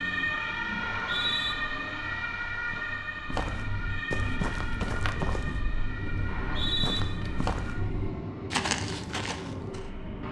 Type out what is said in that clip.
(no speech)